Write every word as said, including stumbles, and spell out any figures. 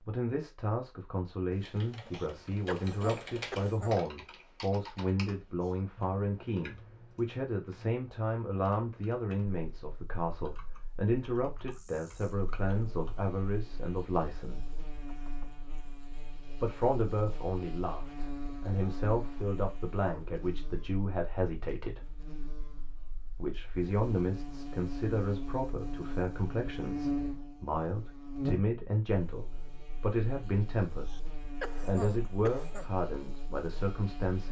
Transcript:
But in this task of consolation De Bracy was interrupted by the horn, hoarse winded, blowing far and keen, which had at the same time alarmed the other inmates of the castle, and interrupted their several plans of avarice and of license. But Front de Bœuf only laughed, and himself filled up the blank at which the Jew had hesitated, which physiognomists consider as proper to fair complexions, mild, timid, and gentle, but it had been tempered, and as it were hardened by the circumstances